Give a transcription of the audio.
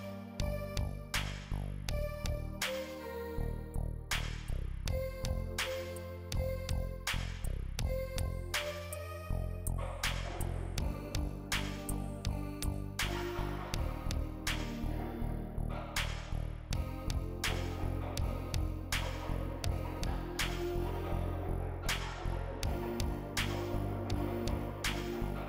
(no speech)